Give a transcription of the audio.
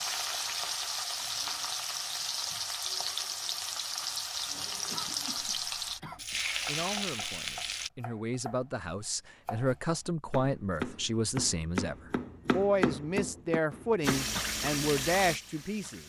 In all her employment, in her ways about the house, and her accustomed quiet mirth, she was the same as ever. Boys missed their footing and were dashed to pieces.